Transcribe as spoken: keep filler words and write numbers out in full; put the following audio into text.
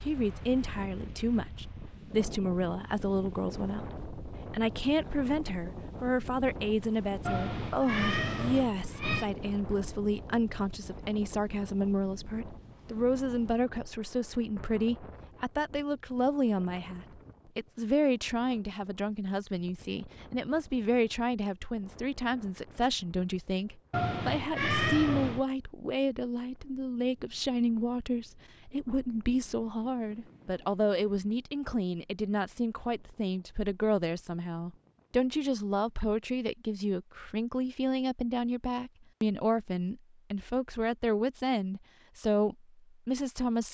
He reads entirely too much," this to Marilla as the little girls went out, "and I can't prevent her, for her father aids and abets her." "Oh, yes," sighed Anne blissfully, unconscious of any sarcasm on Marilla's part. "The roses and buttercups were so sweet and pretty. I thought they looked lovely on my hat. It's very trying to have a drunken husband, you see, and it must be very trying to have twins three times in succession, don't you think? If I hadn't seen the white way of delight in the lake of shining waters, it wouldn't be so hard." But although it was neat and clean, it did not seem quite the thing to put a girl there somehow. "Don't you just love poetry that gives you a crinkly feeling up and down your back? I'm an orphan, and folks were at their wits' end, so Missus Thomas